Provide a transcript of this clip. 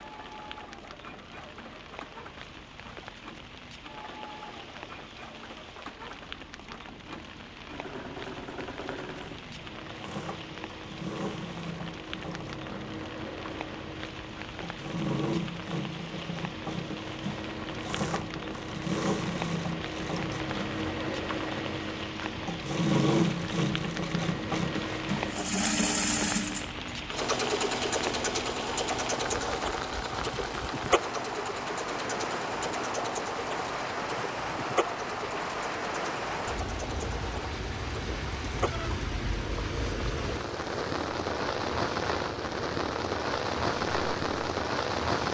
(no speech)